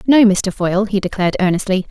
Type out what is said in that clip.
"No, Mr. Foyle," he declared earnestly.